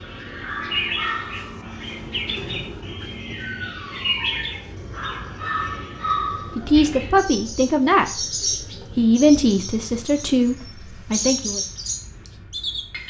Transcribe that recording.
He teased the puppy, think of that. He even teased his sister too. I think he would.